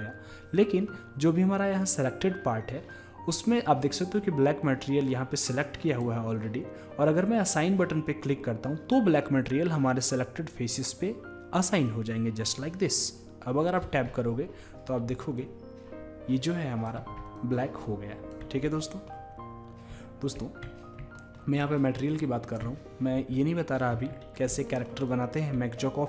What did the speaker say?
लेकिन जो भी हमारा यहाँ सेलेक्टेड पार्ट है उसमें आप देख सकते हो कि ब्लैक मटेरियल यहाँ पे सिलेक्ट किया हुआ है ऑलरेडी, और अगर मैं असाइन बटन पे क्लिक करता हूँ तो ब्लैक मटेरियल हमारे सेलेक्टेड फेसेस पे असाइन हो जाएंगे जस्ट लाइक दिस। अब अगर आप टैप करोगे तो आप देखोगे ये जो है हमारा ब्लैक हो गया। ठीक है दोस्तों मैं यहाँ पे मटेरियल की बात कर रहा हूँ, मैं ये नहीं बता रहा अभी कैसे कैरेक्टर बनाते हैं मैक जॉक